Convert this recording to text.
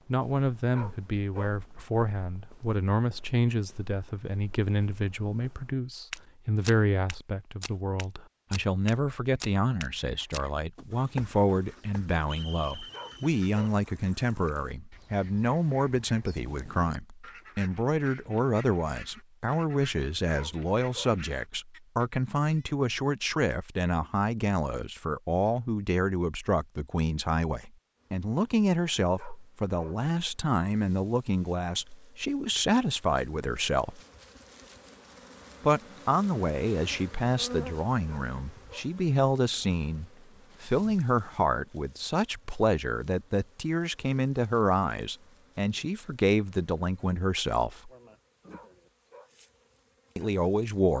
Not one of them could be aware beforehand what enormous changes the death of any given individual may produce in the very aspect of the world. I shall never forget the honor, says Starlight, walking forward and bowing low. We, unlike a contemporary, have no morbid sympathy with crime. Embroidered or otherwise, our wishes as loyal subjects are confined to a short shrift and a high gallows for all who dare to obstruct the Queen's highway. And looking at herself for the last time in the looking-glass, she was satisfied with herself. But on the way, as she passed the drawing-room, she beheld a scene filling her heart with such pleasure that the tears came into her eyes, and she forgave the delinquent herself. Always wore